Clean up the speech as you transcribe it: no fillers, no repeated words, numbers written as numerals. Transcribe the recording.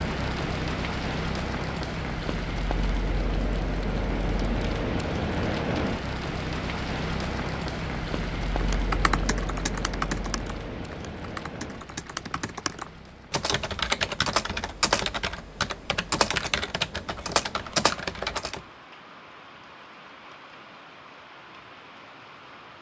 (no speech)